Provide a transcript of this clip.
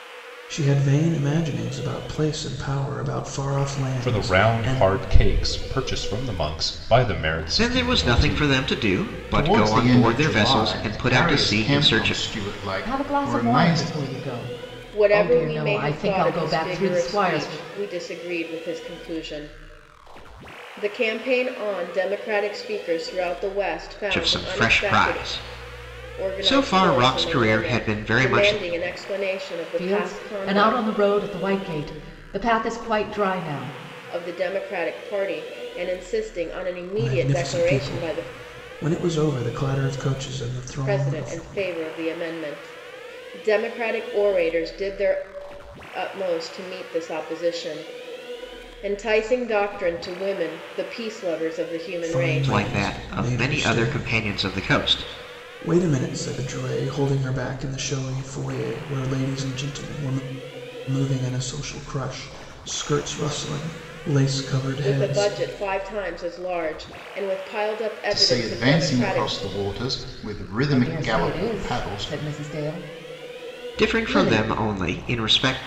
She had vain imaginings about place and power, about far-off lands. For the round, hard cakes purchased from the monks by the merits. Then there was nothing for them to do but go on board their vessels and put out to sea in search of... Have a glass of wine before you go. Whatever we may have thought of his vigorous speech, we disagreed with his conclusion. The campaign on Democratic speakers throughout the West found some fresh prize. So far, Rock's career had been very much an explanation of the past conduct. And out on the road at the White Gate, the path is quite dry now. Of the Democratic Party, and insisting on an immediate declaration by the when it was over, the clatter of coaches and the throng President in favor of the amendment. Democratic orators did their utmost to meet this opposition, enticing doctrine to women, the peace lovers of the human race. Like that of many other companions of the coast. Wait a minute, said a Drouet, holding her back in the showy foyer where ladies and gentlemen were moving in a social crush, skirts rustling, lace-covered heads. With a budget 5 times as large, and with piled-up evidence to see advancing across the waters with rhythmic gallop of paddles, said Mrs. Dale. Different from them only in respect